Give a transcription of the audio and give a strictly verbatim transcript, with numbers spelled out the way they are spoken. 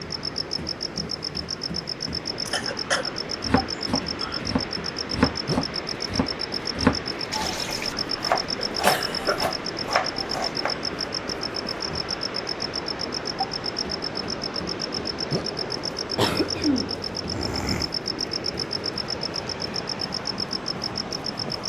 (no speech)